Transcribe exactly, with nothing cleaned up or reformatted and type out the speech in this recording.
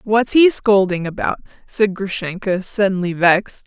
"What's he scolding about?" said Grushenka, suddenly vexed.